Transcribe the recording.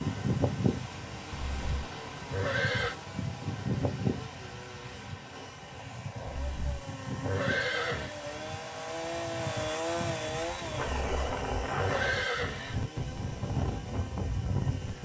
(no speech)